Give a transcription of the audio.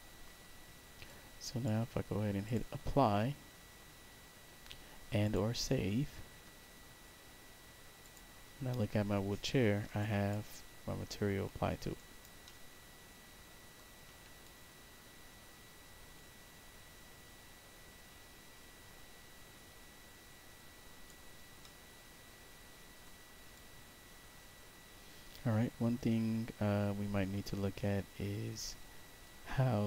So now if I go ahead and hit apply and or save, when I look at my wood chair, I have my material applied to it. Alright, one thing we might need to look at is how